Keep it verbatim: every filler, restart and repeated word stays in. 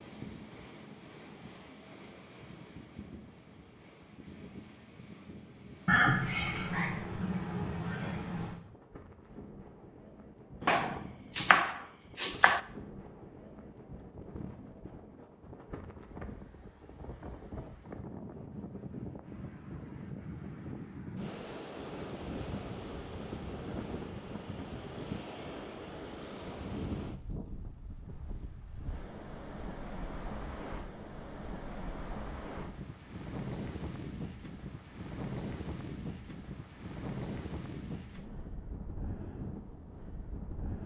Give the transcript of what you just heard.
(no speech)